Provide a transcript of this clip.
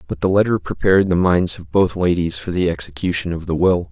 But the letter prepared the minds of both ladies for the execution of the will.